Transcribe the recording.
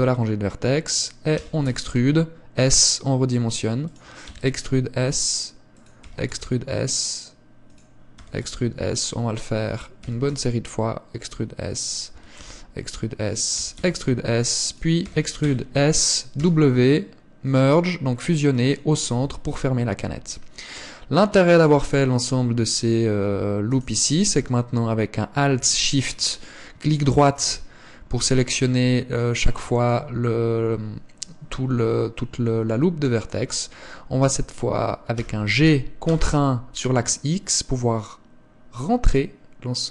de la rangée de vertex, et on extrude S, on redimensionne, extrude S, extrude S, extrude S, on va le faire une bonne série de fois, extrude S, extrude S, extrude S, puis extrude S, W, merge, donc fusionner au centre pour fermer la canette. L'intérêt d'avoir fait l'ensemble de ces loops ici, c'est que maintenant avec un Alt, Shift, clic droite pour sélectionner chaque fois toute la loupe de vertex, on va cette fois avec un G contraint sur l'axe X pouvoir rentrer l'ensemble